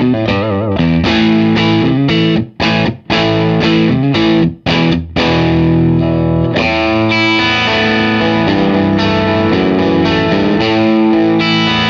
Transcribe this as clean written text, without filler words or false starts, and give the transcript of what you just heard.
(no speech)